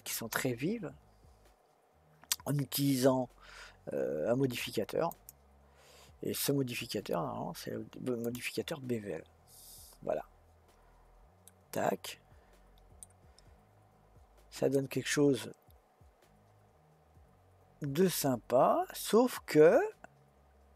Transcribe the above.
qui sont très vives en utilisant un modificateur. Et ce modificateur, c'est le modificateur Bevel. Voilà. Tac. Ça donne quelque chose de sympa, sauf que